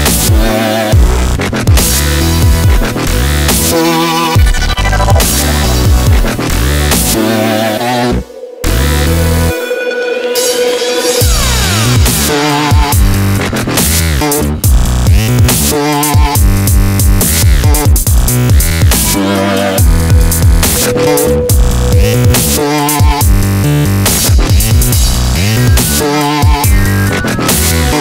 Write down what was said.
(no speech)